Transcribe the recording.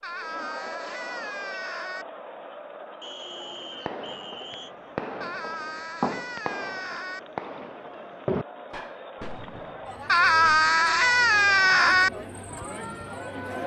(no speech)